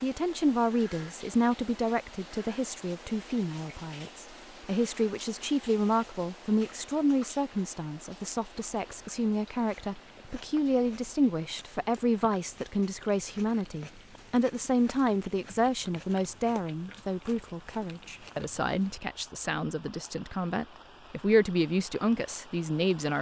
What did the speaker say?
The attention of our readers is now to be directed to the history of two female pirates, a history which is chiefly remarkable from the extraordinary circumstance of the softer sex assuming a character peculiarly distinguished for every vice that can disgrace humanity, and at the same time for the exertion of the most daring, though brutal, courage. Set aside to catch the sounds of the distant combat. If we are to be of use to Uncas, these knaves in our